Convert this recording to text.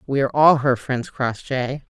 We are all her friends, Cross J.